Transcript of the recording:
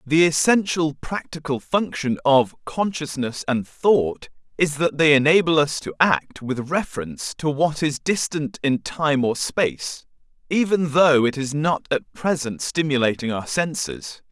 The essential practical function of consciousness and thought is that they enable us to act with reference to what is distant in time or space, even though it is not at present stimulating our senses.